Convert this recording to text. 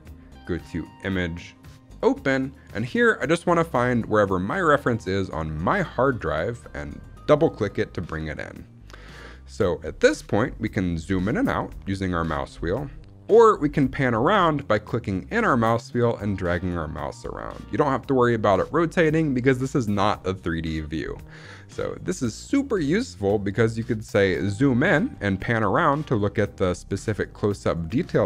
go to image, open, and here I just want to find wherever my reference is on my hard drive and double click it to bring it in. So at this point, we can zoom in and out using our mouse wheel, or we can pan around by clicking in our mouse wheel and dragging our mouse around. You don't have to worry about it rotating because this is not a 3D view. So this is super useful because you could say zoom in and pan around to look at the specific close-up detail